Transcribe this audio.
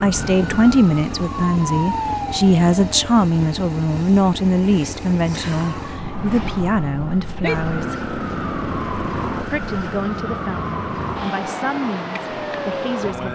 I stayed 20 minutes with Pansy. She has a charming little room, not in the least conventional, with a piano and flowers. Pricked into going to the fountain, and by some means, the hazers had